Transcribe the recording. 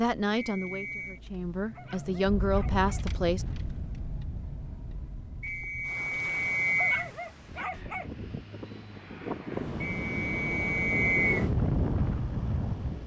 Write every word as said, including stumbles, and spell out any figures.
That night, on the way to her chamber, as the young girl passed the place,